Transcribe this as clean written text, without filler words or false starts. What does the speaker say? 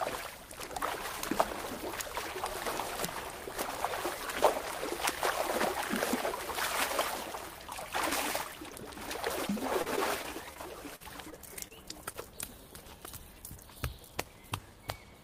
(no speech)